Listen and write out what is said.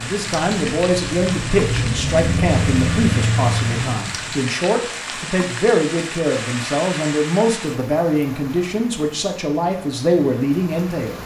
This time, the boys are going to pitch and strike camp in the briefest possible time. In short, to take very good care of themselves under most of the varying conditions which such a life as they were leading entailed.